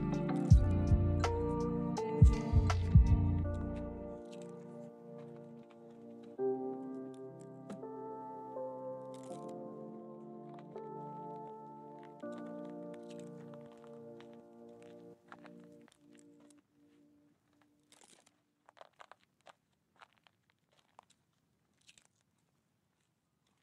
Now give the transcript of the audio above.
(no speech)